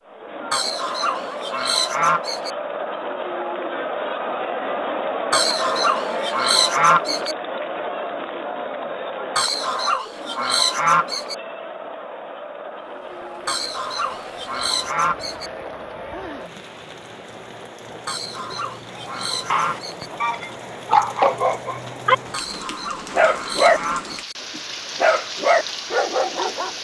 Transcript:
(no speech)